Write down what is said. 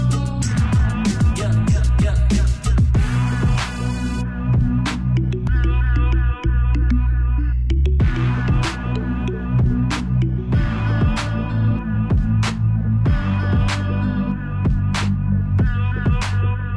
(no speech)